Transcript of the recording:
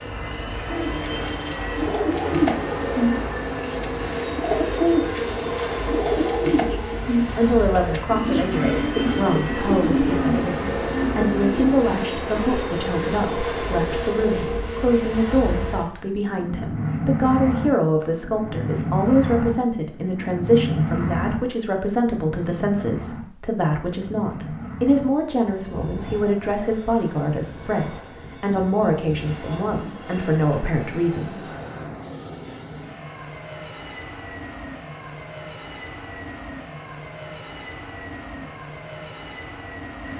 Until 11 o'clock at any rate. Well, how isn't it? And reaching the latch, the hook which held it up, left the room, closing the door softly behind him. The god or hero of the sculptor is always represented in a transition from that which is representable to the senses, to that which is not. In his more generous moments he would address his bodyguard as friend, and on more occasions than one, and for no apparent reason.